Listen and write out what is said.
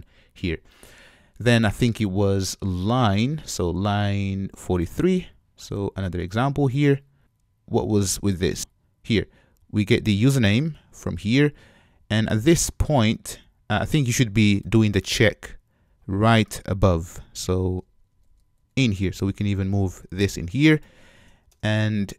here. Then I think it was line 43. So another example here. What was with this? Here we get the username from here, and at this point I think you should be doing the check right above, so in here. So we can even move this in here, and